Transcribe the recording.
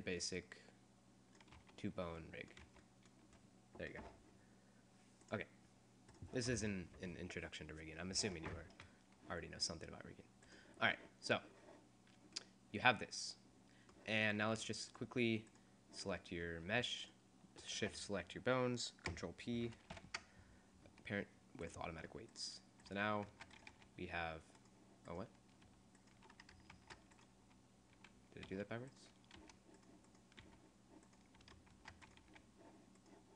basic 2-bone rig. There you go. Okay. This is an introduction to rigging. I'm assuming you already know something about rigging. Alright, so you have this. And now let's just quickly select your mesh, shift select your bones, Control P, parent with automatic weights. So now we have, oh what? Did I do that backwards?